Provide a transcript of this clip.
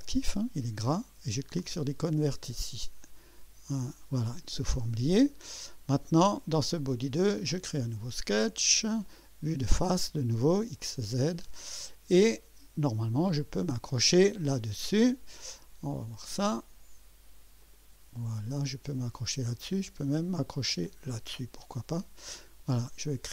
kiffe, hein, il est gras, et je clique sur l'icône verte ici. Voilà, sous forme liée. Maintenant, dans ce body 2, je crée un nouveau sketch, vue de face, de nouveau, XZ, et normalement, je peux m'accrocher là-dessus. On va voir ça. Voilà, je peux m'accrocher là-dessus, je peux même m'accrocher là-dessus, pourquoi pas. Voilà, je vais créer